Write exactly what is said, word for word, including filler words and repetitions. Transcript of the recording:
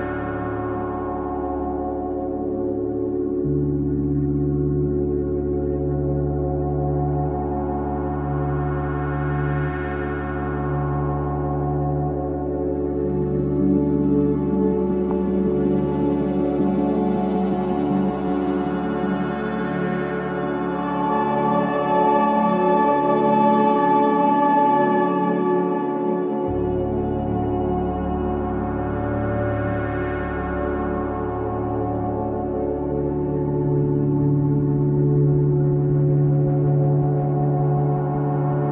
(no speech)